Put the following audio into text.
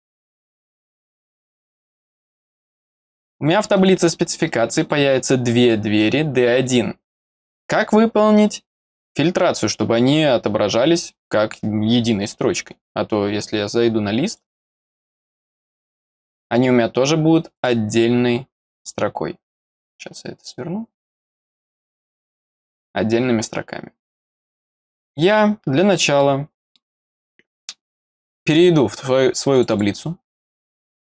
У меня в таблице спецификации появятся две двери D1. Как выполнить фильтрацию, чтобы они отображались как единой строчкой? А то, если я зайду на лист, они у меня тоже будут отдельной строкой. Сейчас я это сверну. Отдельными строками. Я для начала перейду в свою таблицу.